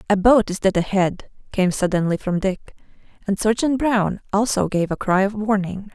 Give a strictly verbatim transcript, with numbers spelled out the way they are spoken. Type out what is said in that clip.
"A boat is dead ahead," came suddenly from Dick, and Sergeant Brown also gave a cry of warning.